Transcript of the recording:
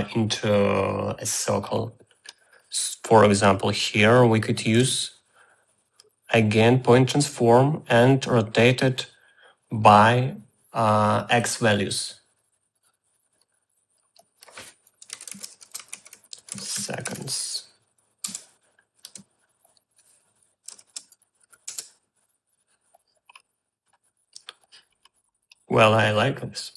into a circle. For example, here we could use again point transform and rotate it by x values. Seconds. Well, I like this.